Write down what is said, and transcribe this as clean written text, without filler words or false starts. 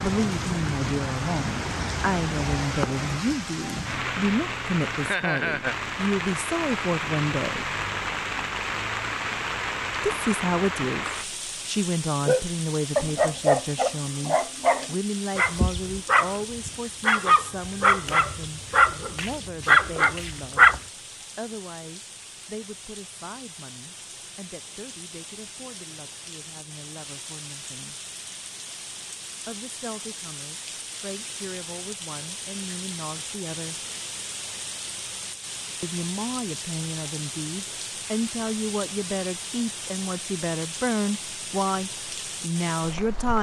Believe me, my dear Ramon, I know him better than you do. Do not commit this folly. You'll be sorry for it one day. This is how it is, she went on, putting away the paper she had just shown me. Women like Marguerite always foresee that someone will love them, but never that they will love. Otherwise, they would put aside money, and at 30 they could afford the luxury of having a lover for nothing. Of the stealthy comers, Frank Furival was one, and Newman Noggs the other. Give you my opinion of them deeds, and tell you what you better keep and what you better burn, why, now's your time.